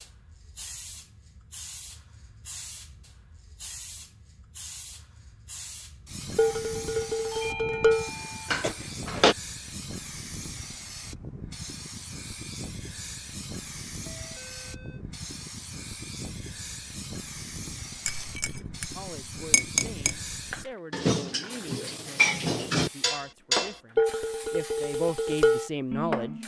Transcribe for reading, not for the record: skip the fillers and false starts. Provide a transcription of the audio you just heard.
College were the same, there were no meaning to the arts were different. If they both gave the same knowledge,